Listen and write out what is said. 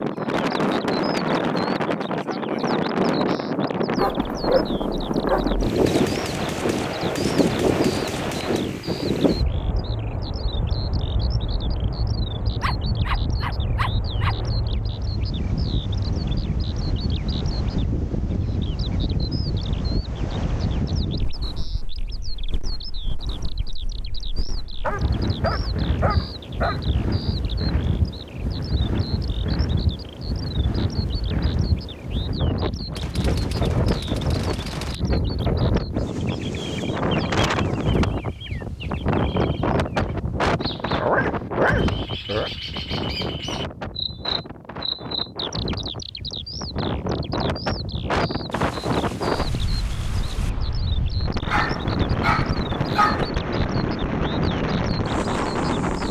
(no speech)